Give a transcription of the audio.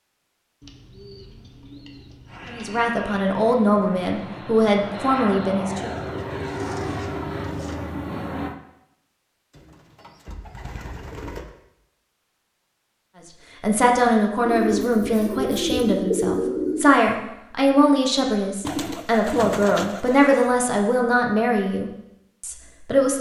His wrath upon an old nobleman who had formerly been his chief. And sat down in a corner of his room feeling quite ashamed of himself. "Sire, I am only a shepherdess, and a poor girl, but nevertheless I will not marry you." But it was